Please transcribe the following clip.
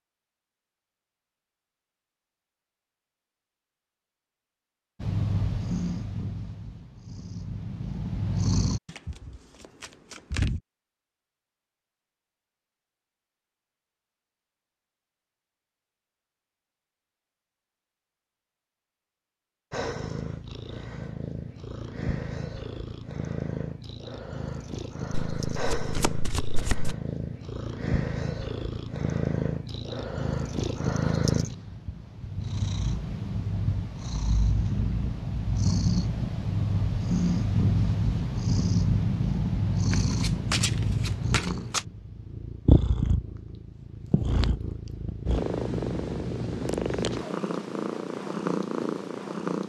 (no speech)